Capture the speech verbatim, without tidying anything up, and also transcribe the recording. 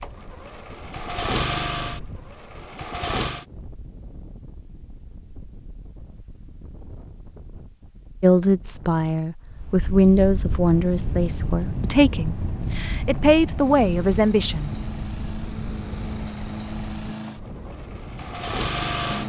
Gilded spire, with windows of wondrous lacework. Taking. It paved the way of his ambition.